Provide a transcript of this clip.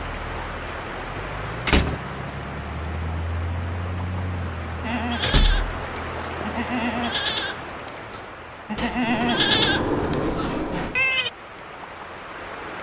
(no speech)